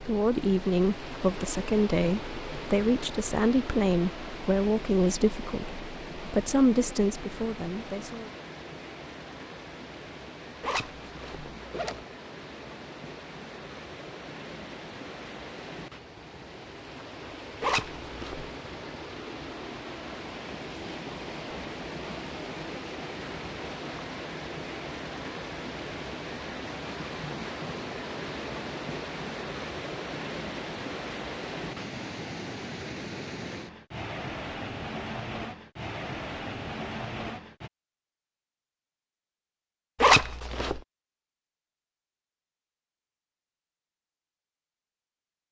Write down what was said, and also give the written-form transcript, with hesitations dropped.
Toward evening of the second day, they reached a sandy plain where walking was difficult, but some distance before them they saw...